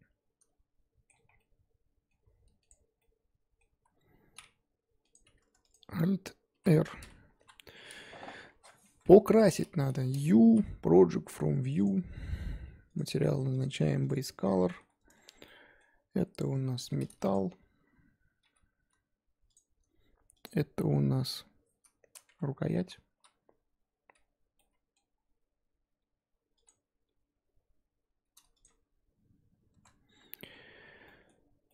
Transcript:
Alt-R. Покрасить надо. U, project from view. Материал назначаем base color. Это у нас металл. Это у нас рукоять.